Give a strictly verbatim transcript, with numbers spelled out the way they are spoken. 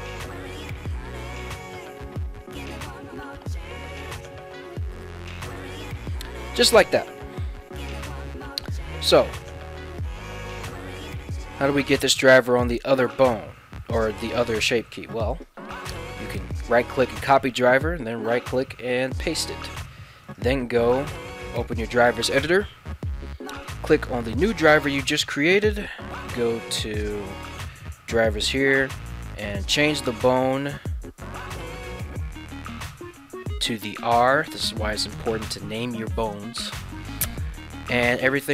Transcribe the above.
Just like that. So, how do we get this driver on the other bone, or the other shape key? Well, you can right-click and copy driver, and then right-click and paste it. Then go, open your driver's editor, click on the new driver you just created, go to drivers here, and change the bone to the R. This is why it's important to name your bones. And everything